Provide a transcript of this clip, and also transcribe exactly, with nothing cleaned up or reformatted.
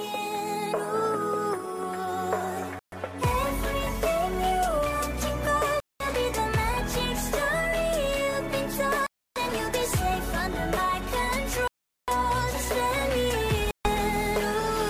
(no speech)